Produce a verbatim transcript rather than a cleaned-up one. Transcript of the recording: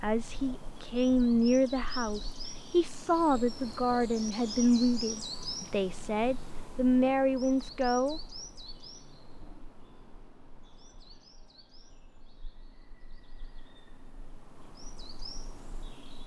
As he came near the house, he saw that the garden had been weeded. They said, "The merry winds go."